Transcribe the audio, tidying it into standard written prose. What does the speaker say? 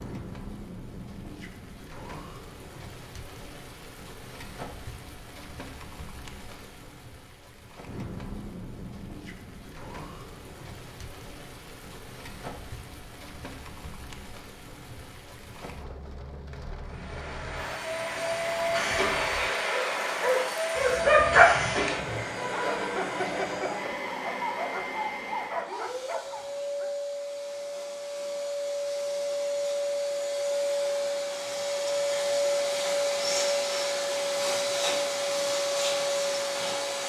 (no speech)